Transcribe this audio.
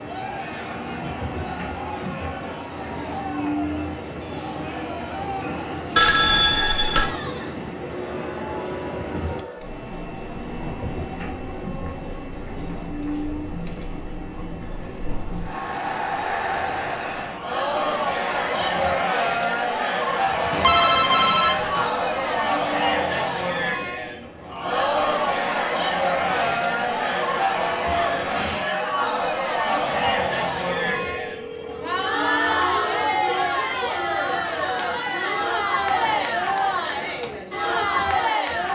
(no speech)